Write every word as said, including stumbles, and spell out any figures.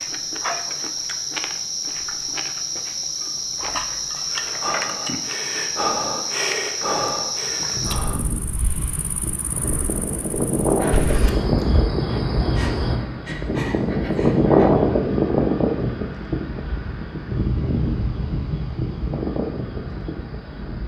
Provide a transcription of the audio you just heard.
(no speech)